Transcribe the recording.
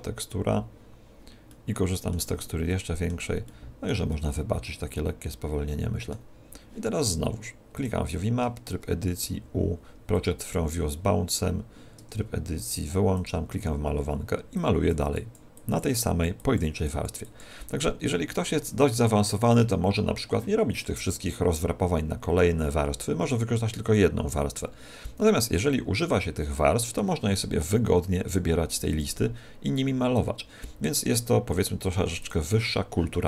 tekstura i korzystam z tekstury jeszcze większej, no i że można wybaczyć takie lekkie spowolnienie, myślę. I teraz znowuż klikam w UV Map, tryb edycji U, Project from View z Bouncem, tryb edycji wyłączam, klikam w malowankę i maluję dalej na tej samej pojedynczej warstwie. Także jeżeli ktoś jest dość zaawansowany, to może na przykład nie robić tych wszystkich rozwrapowań na kolejne warstwy, może wykorzystać tylko jedną warstwę. Natomiast jeżeli używa się tych warstw, to można je sobie wygodnie wybierać z tej listy i nimi malować. Więc jest to, powiedzmy, troszeczkę wyższa kultura